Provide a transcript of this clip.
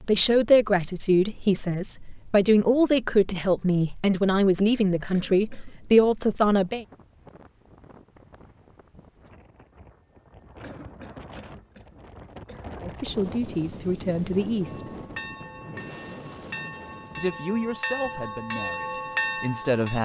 They showed their gratitude, he says, by doing all they could to help me, and when I was leaving the country, the old Thathana Bey official duties to return to the east. As if you yourself had been married, instead of having